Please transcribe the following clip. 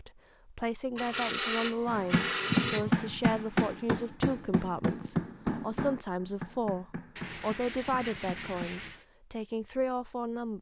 act, placing their venture on the line so as to share the fortunes of 2 compartments, or sometimes of 4, or they divided their coins, taking 3 or 4